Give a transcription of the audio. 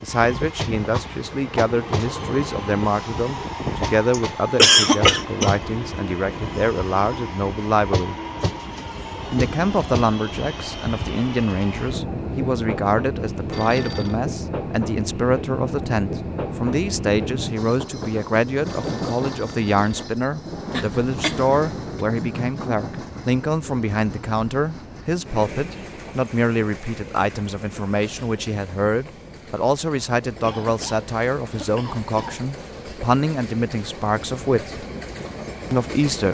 besides which he industriously gathered the mysteries of their martyrdom, together with other ecclesiastical writings, and erected there a large and noble library. In the camp of the lumberjacks and of the Indian Rangers, he was regarded as the pride of the mess and the inspirator of the tent. From these stages he rose to be a graduate of the College of the Yarn Spinner, the village store, where he became clerk. Lincoln from behind the counter, his pulpit, not merely repeated items of information which he had heard, but also recited doggerel satire of his own concoction, punning and emitting sparks of wit. Of Easter,